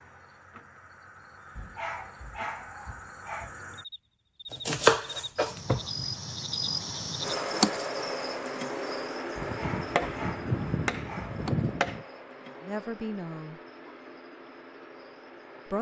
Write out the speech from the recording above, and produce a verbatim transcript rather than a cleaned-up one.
Never be known.